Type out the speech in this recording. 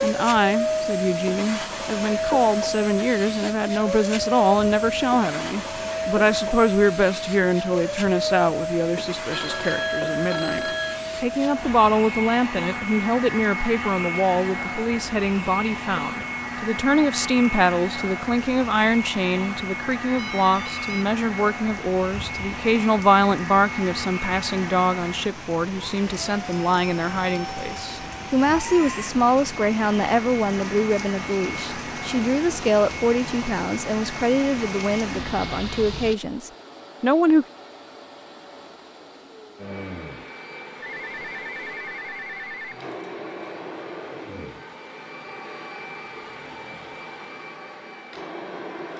"And I," said Eugene, "have been called 7 years, and have had no business at all, and never shall have any. But I suppose we are best here until they turn us out with the other suspicious characters at midnight." Taking up the bottle with the lamp in it, he held it near a paper on the wall with the police heading "Body Found." To the turning of steam paddles, to the clinking of iron chain, to the creaking of blocks, to the measured working of oars, to the occasional violent barking of some passing dog on shipboard who seemed to scent them lying in their hiding place. Umasi was the smallest greyhound that ever won the blue ribbon of the leash. She drew the scale at 42 pounds, and was credited with the win of the cup on 2 occasions. No one who